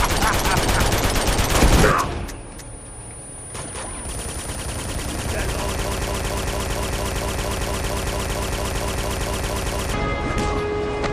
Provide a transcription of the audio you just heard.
(no speech)